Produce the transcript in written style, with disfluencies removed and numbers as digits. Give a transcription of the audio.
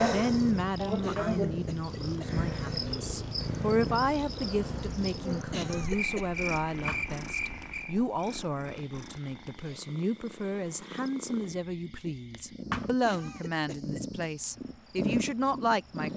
Then, madam, I need not lose my happiness, for if I have the gift of making clever whosoever I love best, you also are able to make the person you prefer as handsome as ever you please. Alone command in this place. If you should not like my